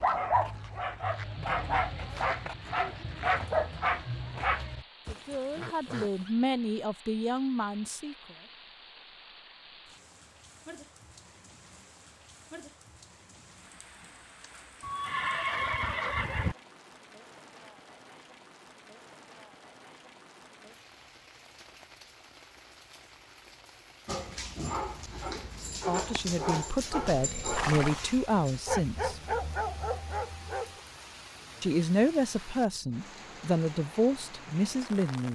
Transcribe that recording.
The girl had learned many of the young man's secrets. After she had been put to bed nearly 2 hours since. She is no less a person than the divorced Mrs. Linley.